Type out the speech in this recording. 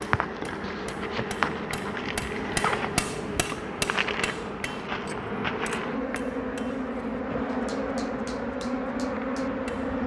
(no speech)